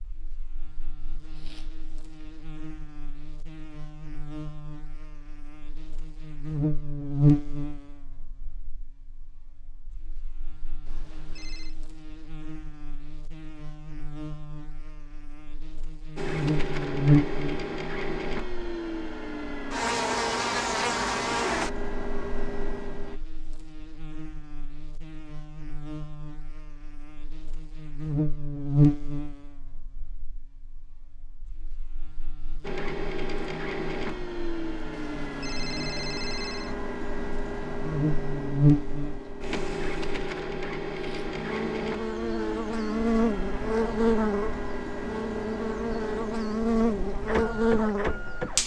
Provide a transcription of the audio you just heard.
(no speech)